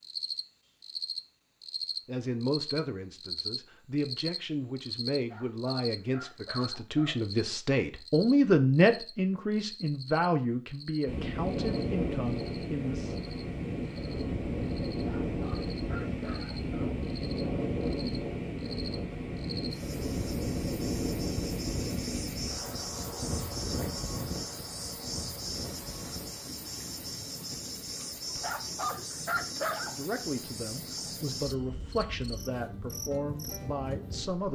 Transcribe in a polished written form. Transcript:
As in most other instances, the objection which is made would lie against the constitution of this state. Only the net increase in value can be accounted income in this. Directly to them was but a reflection of that performed by some other